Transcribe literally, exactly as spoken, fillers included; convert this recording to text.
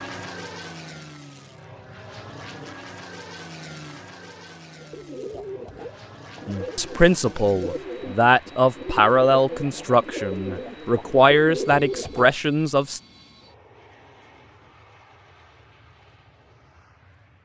This principle, that of parallel construction, requires that expressions of